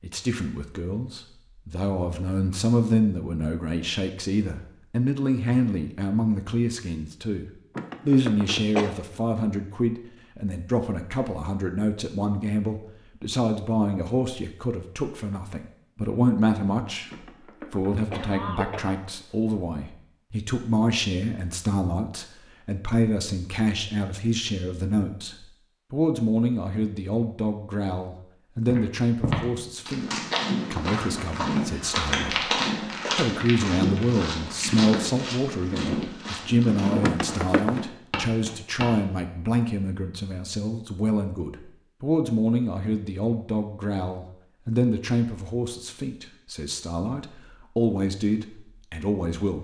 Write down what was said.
It's different with girls, though I've known some of them that were no great shakes either, and middling handily among the clear skins too, losing your share of the 500 quid and then dropping a couple of 100 notes at one gamble, besides buying a horse you could have took for nothing. But it won't matter much, for we'll have to take backtracks all the way. He took my share and Starlight's and paid us in cash out of his share of the notes. Towards morning I heard the old dog growl, and then the tramp of horses' feet. "Come with us, Governor," said Starlight. "Have a cruise around the world and smell salt water again." If Jim and I and Starlight chose to try and make blank immigrants of ourselves, well and good. Towards morning I heard the old dog growl, and then the tramp of a horse's feet, says Starlight. Always did, and always will.